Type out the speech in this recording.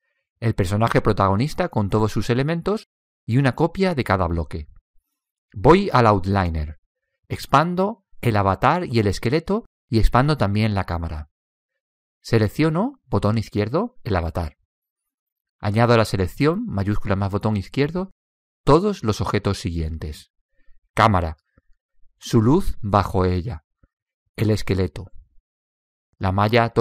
el personaje protagonista con todos sus elementos y una copia de cada bloque. Voy al outliner, expando el avatar y el esqueleto y expando también la cámara. Selecciono, botón izquierdo, el avatar. Añado a la selección, mayúscula más botón izquierdo, todos los objetos siguientes. Cámara, su luz bajo ella, el esqueleto, la malla